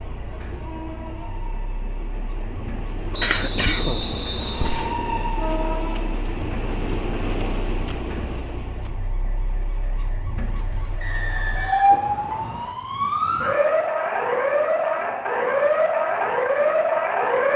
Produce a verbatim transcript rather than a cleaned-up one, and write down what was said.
(no speech)